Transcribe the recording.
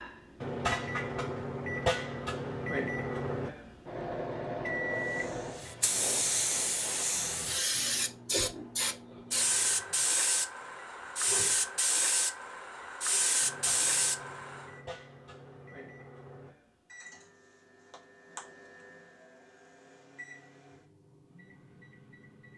(no speech)